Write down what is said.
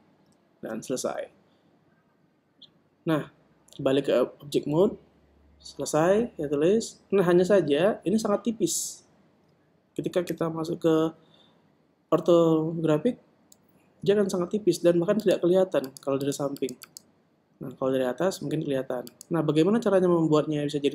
dan selesai. Nah, balik ke object mode, selesai, ya tulis. Nah, hanya saja ini sangat tipis. Ketika kita masuk ke orthographic, dia akan sangat tipis dan bahkan tidak kelihatan kalau dari samping. Nah, kalau dari atas mungkin kelihatan. Nah, bagaimana caranya membuatnya bisa jadi